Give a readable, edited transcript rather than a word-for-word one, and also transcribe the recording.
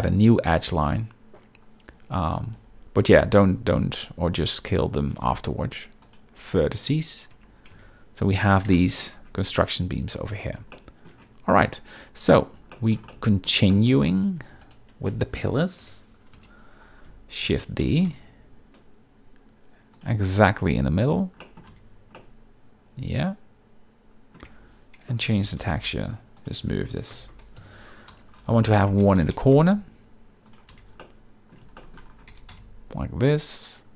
a new edge line. But yeah, don't or just scale them afterwards. Vertices. So we have these construction beams over here. All right, so we continuing with the pillars. Shift D. Exactly in the middle. Yeah. And change the texture. Just move this. I want to have one in the corner. Like this.